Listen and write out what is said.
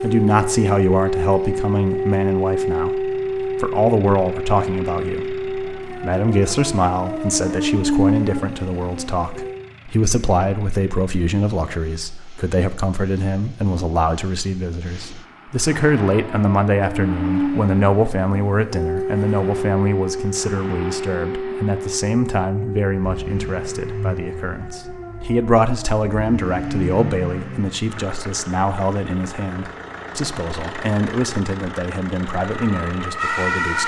I do not see how you are to help becoming man and wife now. For all the world are talking about you. Madame Goesler smiled and said that she was quite indifferent to the world's talk. He was supplied with a profusion of luxuries. Could they have comforted him, and was allowed to receive visitors. This occurred late on the Monday afternoon, when the noble family were at dinner, and the noble family was considerably disturbed, and at the same time very much interested by the occurrence. He had brought his telegram direct to the Old Bailey, and the Chief Justice now held it in his hand. Disposal, and it was hinted that they had been privately married just before the Duke's